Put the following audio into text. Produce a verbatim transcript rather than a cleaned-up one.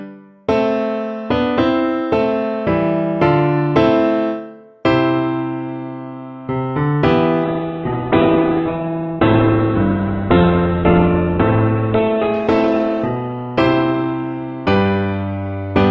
(no speech)